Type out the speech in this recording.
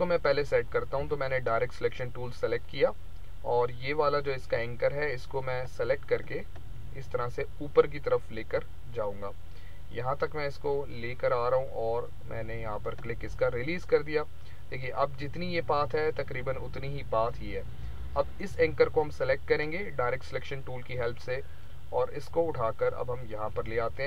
तो मैं पहले सेट करता हूँ। तो मैंने डायरेक्ट सिलेक्शन टूल सेलेक्ट किया और ये वाला जो इसका एंकर है इसको मैं सेलेक्ट करके इस तरह से ऊपर की तरफ लेकर जाऊँगा। यहाँ तक मैं इसको लेकर आ रहा हूँ और मैंने यहाँ पर क्लिक इसका रिलीज़ कर दिया। देखिए अब जितनी ये पाथ है तकरीबन उतनी ही पाथ ही है। अब इस एंकर को हम सेलेक्ट करेंगे डायरेक्ट सिलेक्शन टूल की हेल्प से और इसको उठाकर अब हम यहाँ पर ले आते हैं।